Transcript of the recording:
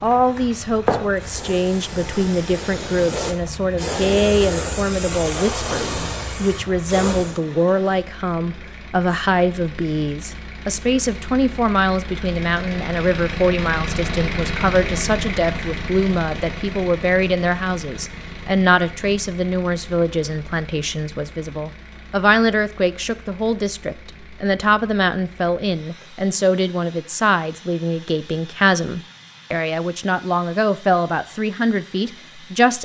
All these hopes were exchanged between the different groups in a sort of gay and formidable whisper, which resembled the warlike hum of a hive of bees. A space of 24 miles between the mountain and a river 40 miles distant was covered to such a depth with blue mud that people were buried in their houses, and not a trace of the numerous villages and plantations was visible. A violent earthquake shook the whole district, and the top of the mountain fell in, and so did one of its sides, leaving a gaping chasm. Area which not long ago fell about 300 feet, just